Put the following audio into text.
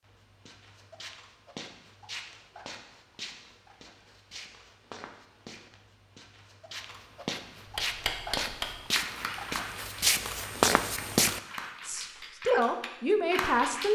Still, you may pass the